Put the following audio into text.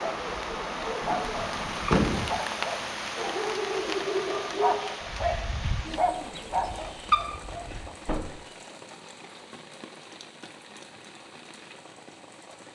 (no speech)